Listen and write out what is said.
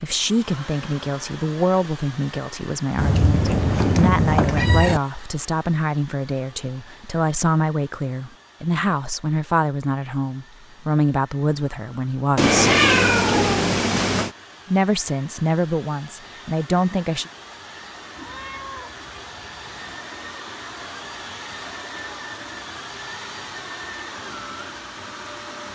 If she can think me guilty, the world will think me guilty, was my argument. And that night I went right off to stop in hiding for a day or two, till I saw my way clear. In the house, when her father was not at home, roaming about the woods with her when he was. Never since, never but once, and I don't think I should...